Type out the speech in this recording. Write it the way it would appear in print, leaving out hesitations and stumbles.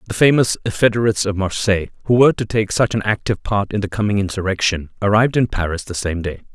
The famous Federates of Marseille, who were to take such an active part in the coming insurrection, arrived in Paris the same day.